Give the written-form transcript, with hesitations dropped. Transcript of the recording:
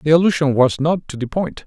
The allusion was not to the point.